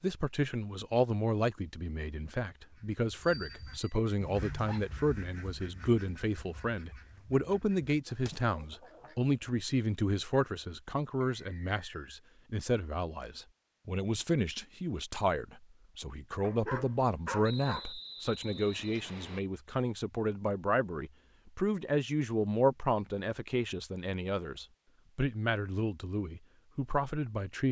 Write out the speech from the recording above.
This partition was all the more likely to be made, in fact, because Frederick, supposing all the time that Ferdinand was his good and faithful friend, would open the gates of his towns, only to receive into his fortresses conquerors and masters, instead of allies. When it was finished, he was tired, so he curled up at the bottom for a nap. Such negotiations, made with cunning supported by bribery, proved as usual more prompt and efficacious than any others. But it mattered little to Louis, who profited by treating